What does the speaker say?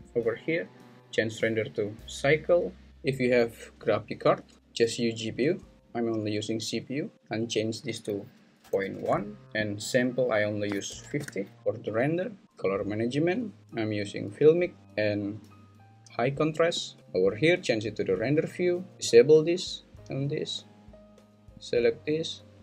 over here, change render to cycle. If you have graphic card, just use GPU. I'm only using CPU, and change this to 0.1, and sample I only use 50 for the render. Color management, I'm using Filmic and high contrast. Over here, change it to the render view, disable this and this, select this,